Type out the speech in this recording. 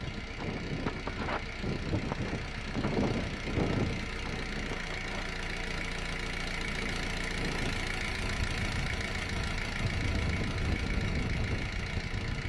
(no speech)